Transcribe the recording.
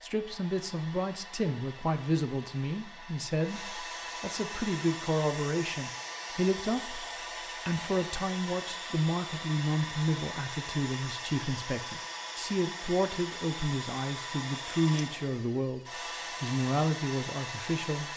Strips and bits of bright tin were quite visible to me, he said. That's a pretty good corroboration. He looked up and for a time watched the markedly non-committal attitude of his chief inspector. See it thwarted opened his eyes to the true nature of the world. His morality was artificial,